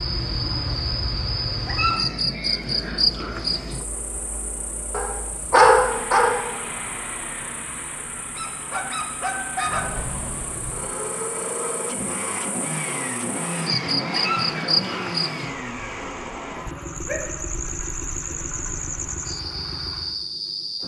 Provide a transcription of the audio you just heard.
(no speech)